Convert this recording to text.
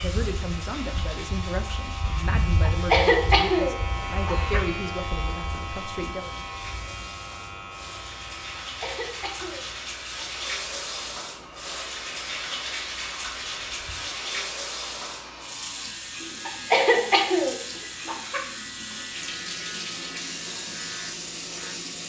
Diverted from his undead by this interruption, and maddened by the murder he had just witnessed, Maggot buried his weapon in the back of the prostrate Delly.